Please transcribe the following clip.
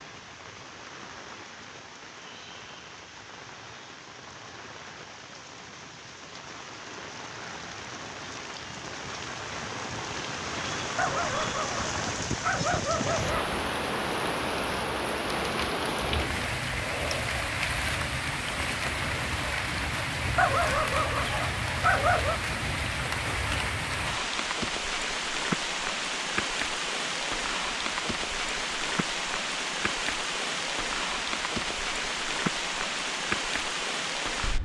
(no speech)